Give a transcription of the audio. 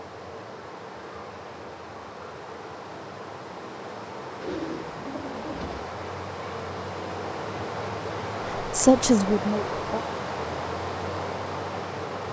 Such as would make